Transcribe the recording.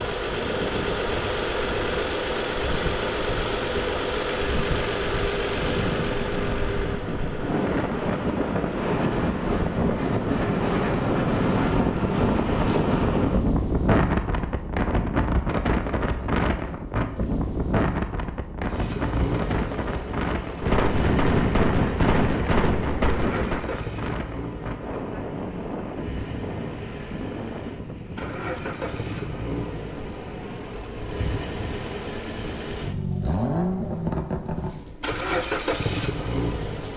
(no speech)